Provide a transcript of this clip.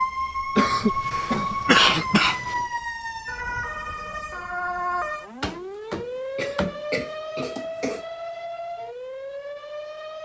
(no speech)